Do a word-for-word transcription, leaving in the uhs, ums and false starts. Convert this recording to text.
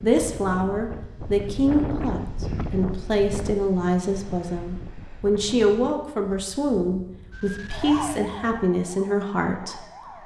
This flower the king plucked and placed in Eliza's bosom. When she awoke from her swoon, with peace and happiness in her heart,